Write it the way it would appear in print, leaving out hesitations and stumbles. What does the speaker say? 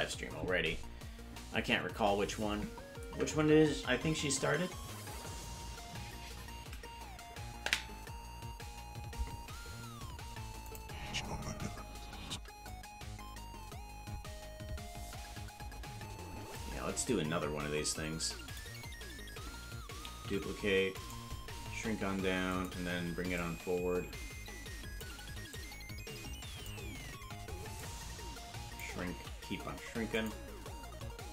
live stream already. I can't recall which one. Which one is I think she started? Yeah, let's do another one of these things. Duplicate, shrink on down, and then bring it on forward. Shrink, keep on shrinking.